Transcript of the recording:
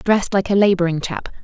dressed like a labouring chap,